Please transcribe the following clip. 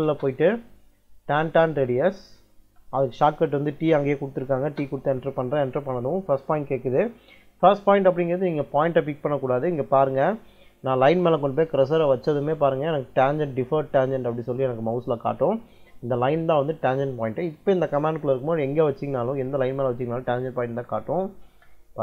உள்ள போய்ட்டு tan radius அதுக்கு ஷார்ட்கட் வந்து t அங்கேயே கொடுத்துருக்காங்க t கொடுத்து என்டர் பண்ணுறேன் என்டர் பண்ணதும் ஃபர்ஸ்ட் பாயிண்ட் கேட்குது ஃபர்ஸ்ட் பாயிண்ட் அப்படிங்கிறது நீங்கள் பாயிண்ட்டை பிக் பண்ணக்கூடாது இங்கே பாருங்கள் நான் லைன் மேலே கொண்டு போய் க்ரஷரை வச்சதுமே பாருங்கள் எனக்கு டேஞ்சன்ட் டிஃபர்ட் டேஞ்சன்ட் அப்படி சொல்லி எனக்கு மவுஸில் காட்டும் இந்த லைன் தான் வந்து டேஞ்சன்ட் பாயிண்ட்டு இப்போ இந்த கமாண்டுக்குள்ளே இருக்கும்போது எங்கே வச்சிங்கனாலும் எந்த லைன் மேலே வச்சிங்கனாலும் டேஞ்சன்ட் பாயிண்ட் தான் காட்டும்